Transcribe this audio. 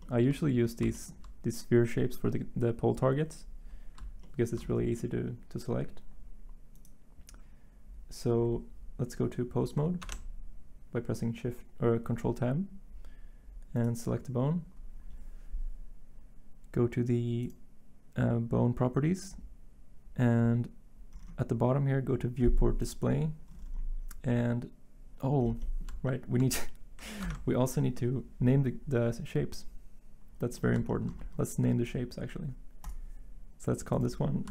I usually use these sphere shapes for the pole targets because it's really easy to select. So let's go to pose mode by pressing Shift or Control Tab and select the bone. Go to the bone properties, and at the bottom here go to viewport display, and oh right, we also need to name the shapes. That's very important. Let's name the shapes actually. So let's call this one